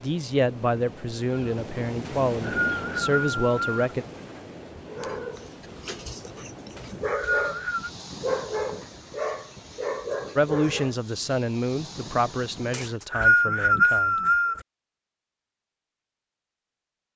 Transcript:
These yet, by their presumed and apparent equality, serve as well to reckon revolutions of the sun and moon, the properest measures of time for mankind.